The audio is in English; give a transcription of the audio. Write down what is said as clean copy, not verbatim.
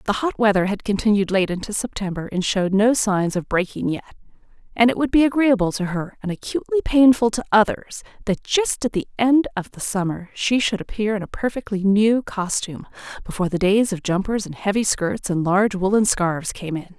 The hot weather had continued late into September and showed no signs of breaking yet, and it would be agreeable to her and acutely painful to others that just at the end of the summer she should appear in a perfectly new costume before the days of jumpers and heavy skirts and large woolen scarves came in.